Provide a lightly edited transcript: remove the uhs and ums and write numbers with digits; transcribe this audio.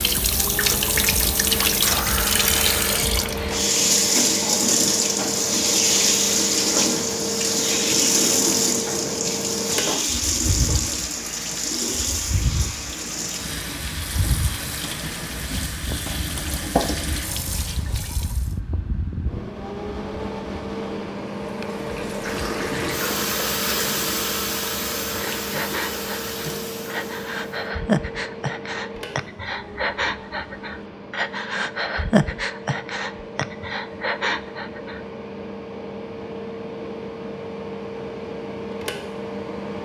(no speech)